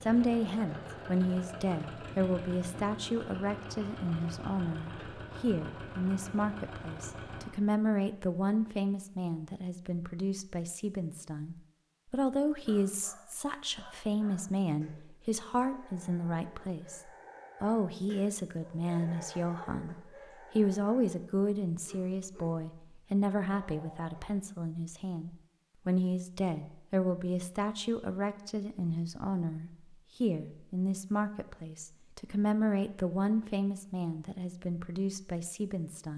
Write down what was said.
Some day hence, when he is dead, there will be a statue erected in his honor, here in this marketplace, to commemorate the one famous man that has been produced by Siebenstein. But although he is such a famous man, his heart is in the right place. Oh, he is a good man, is Johann. He was always a good and serious boy, and never happy without a pencil in his hand. When he is dead, there will be a statue erected in his honor, here in this marketplace, to commemorate the one famous man that has been produced by Siebenstein.